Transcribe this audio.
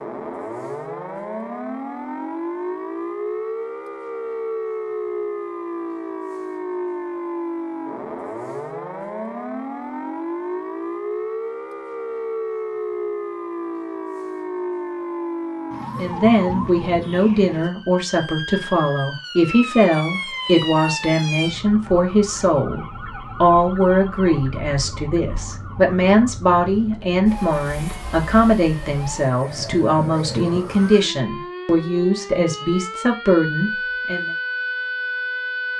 And then we had no dinner or supper to follow. If he fell, it was damnation for his soul. All were agreed as to this. But man's body and mind accommodate themselves to almost any condition, were used as beasts of burden, and